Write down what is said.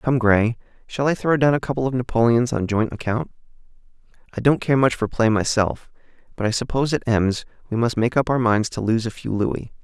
I'm Gray. Shall I throw down a couple of Napoleons on joint account? I don't care much for play myself, but I suppose at M's we must make up our minds to lose a few louis.